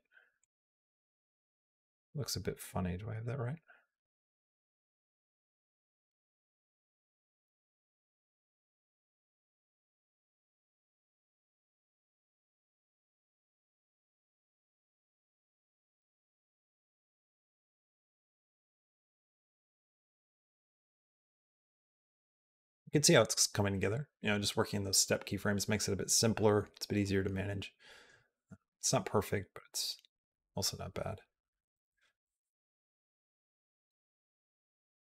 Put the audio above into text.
Looks a bit funny. Do I have that right? You can see how it's coming together. You know, just working those step keyframes makes it a bit simpler. It's a bit easier to manage. It's not perfect, but it's also not bad.